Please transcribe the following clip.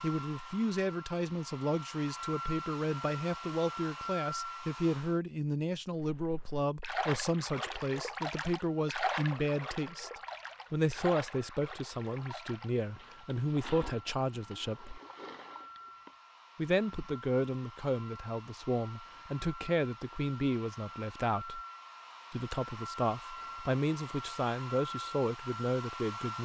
He would refuse advertisements of luxuries to a paper read by half the wealthier class if he had heard in the National Liberal Club or some such place that the paper was in bad taste. When they saw us, they spoke to someone who stood near, and whom we thought had charge of the ship. We then put the gird on the comb that held the swarm, and took care that the queen bee was not left out, to the top of the staff, by means of which sign those who saw it would know that we had good news.